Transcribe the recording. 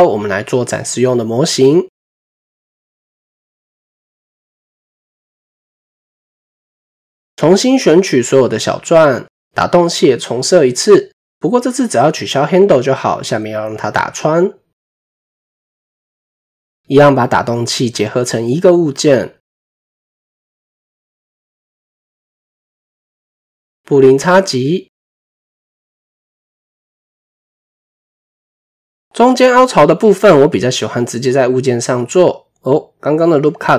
我们来做展示用的模型。重新选取所有的小钻，打洞器重设一次，不过这次只要取消 handle 就好，下面要让它打穿。一样把打洞器结合成一个物件。布林插极，中间凹槽的部分我比较喜欢直接在物件上做。刚刚的 loop cut